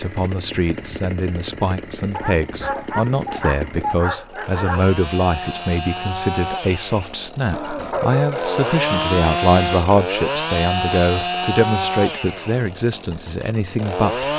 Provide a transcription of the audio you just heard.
upon the streets and in the spikes and pegs are not there because, as a mode of life, it may be considered a soft snap. I have sufficiently outlined the hardships they undergo to demonstrate that their existence is anything but